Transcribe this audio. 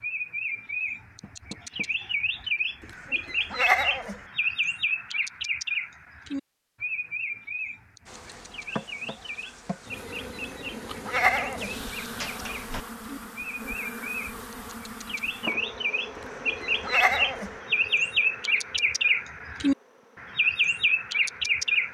(no speech)